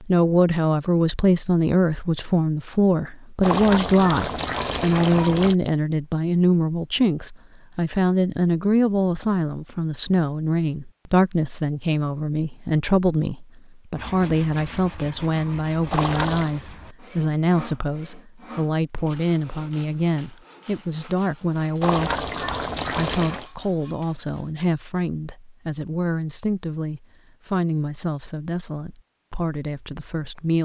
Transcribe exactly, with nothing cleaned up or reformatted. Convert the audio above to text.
No wood, however, was placed on the earth which formed the floor, but it was dry, and although the wind entered it by innumerable chinks, I found it an agreeable asylum from the snow and rain. Darkness then came over me, and troubled me, but hardly had I felt this when, by opening my eyes, as I now suppose, the light poured in upon me again. It was dark when I awoke. I felt cold also, and half frightened, as it were instinctively, finding myself so desolate. Parted after the first meal